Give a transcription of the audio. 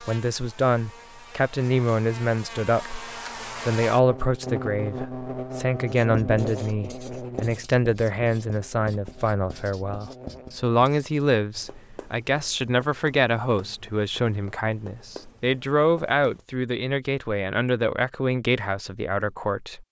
When this was done, Captain Nemo and his men stood up. Then they all approached the grave, sank again on bended knee, and extended their hands in a sign of final farewell. So long as he lives, a guest should never forget a host who has shown him kindness. They drove out through the inner gateway and under the echoing gatehouse of the outer court.